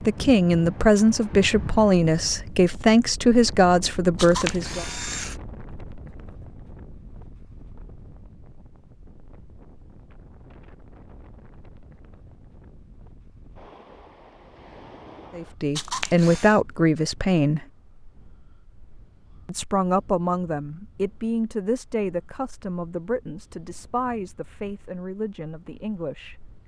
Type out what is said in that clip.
The king, in the presence of Bishop Paulinus, gave thanks to his gods for the birth of his daughter. Safety, and without grievous pain. Sprung up among them, it being to this day the custom of the Britons to despise the faith and religion of the English,